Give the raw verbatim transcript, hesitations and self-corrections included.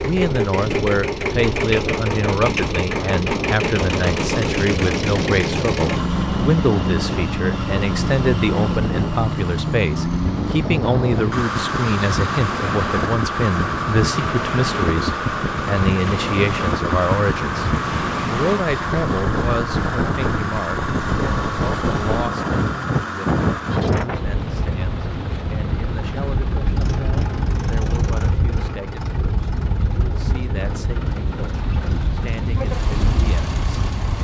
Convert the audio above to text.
We in the north, where faith lived uninterruptedly and after the ninth century with no great struggle, dwindled this feature and extended the open and popular space, keeping only the rude screen as a hint of what had once been the secret mysteries and the initiations of our origins. The road I traveled was faintly marked, often lost in the and stands, and in the shallow depression of the valley, there were but a few stagnant pools. You will see that sacred hill standing in the